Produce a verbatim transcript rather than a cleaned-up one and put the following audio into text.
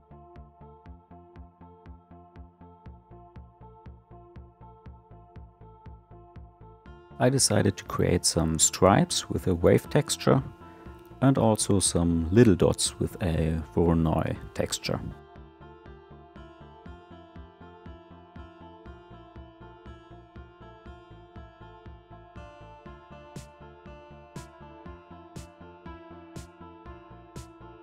I decided to create some stripes with a wave texture and also some little dots with a Voronoi texture.